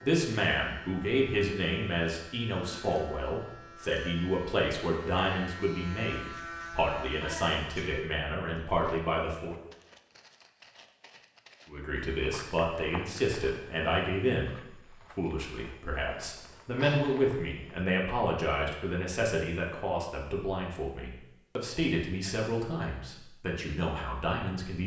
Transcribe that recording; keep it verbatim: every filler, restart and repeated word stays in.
This man, who gave his name as Enos Falwell, said he knew a place where diamonds could be made, partly in a scientific manner and partly by the force to agree to this, but they insisted, and I gave in. Foolishly, perhaps. The men were with me, and they apologized for the necessity that caused them to blindfold me. They have stated to me several times that you know how diamonds can be